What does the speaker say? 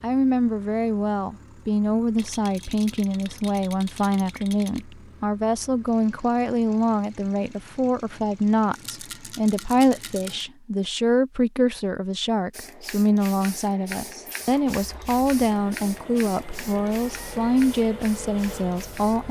I remember very well being over the side painting in this way one fine afternoon, our vessel going quietly along at the rate of 4 or 5 knots, and a pilotfish, the sure precursor of the shark, swimming alongside of us. Then it was haul down and clew up, royals, flying jib and setting sails all